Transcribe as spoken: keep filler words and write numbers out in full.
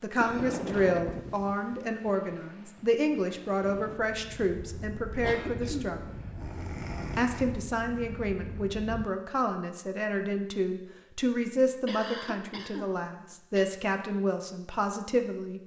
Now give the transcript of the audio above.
The Congress drilled, armed, and organized. The English brought over fresh troops and prepared for the struggle. Asked him to sign the agreement which a number of colonists had entered into to resist the mother country to the last. This Captain Wilson positively